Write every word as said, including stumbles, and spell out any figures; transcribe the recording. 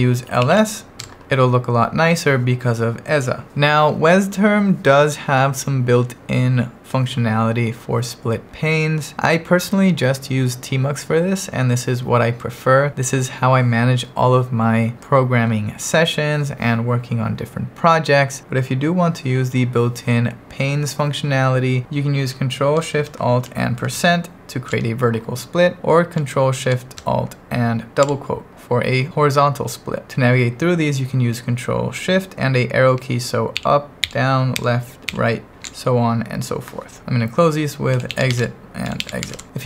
use ls, it'll look a lot nicer because of Eza. Now, WesTerm does have some built-in functionality for split panes. I personally just use Tmux for this, and this is what I prefer. This is how I manage all of my programming sessions and working on different projects. But if you do want to use the built-in panes functionality, you can use Control Shift Alt and percent to create a vertical split, or Control Shift Alt and double quote for a horizontal split. To navigate through these, you can use Control Shift and a arrow key, so up, down, left, right, so on and so forth. I'm going to close these with exit and exit. If